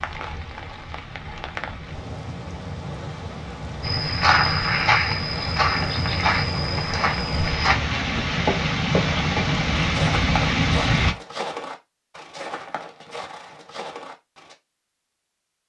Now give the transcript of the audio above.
(no speech)